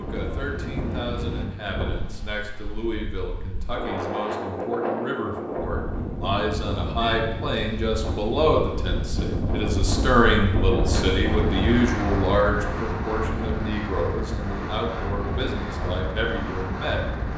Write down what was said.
13,000 inhabitants next to Louisville, Kentucky's most important river port, lies on a high plain just below the Tennessee. It is a stirring little city with the usual large proportion of Negroes and the outdoor business life everywhere met.